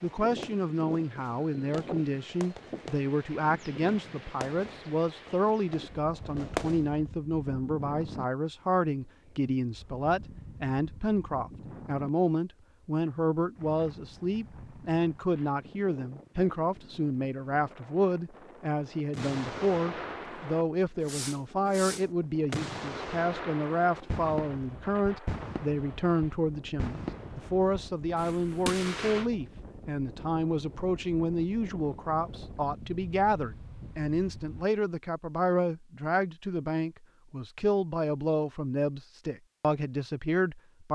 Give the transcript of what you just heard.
The question of knowing how, in their condition, they were to act against the pirates was thoroughly discussed on the 29th of November by Cyrus Harding, Gideon Spilett, and Pencroft, at a moment when Herbert was asleep and could not hear them. Pencroft soon made a raft of wood, as he had done before, though if there was no fire it would be a useless task, and the raft following the current, they returned toward the chimneys. The forests of the island were in full leaf, and the time was approaching when the usual crops ought to be gathered. An instant later the capybara, dragged to the bank, was killed by a blow from Neb's stick. The dog had disappeared.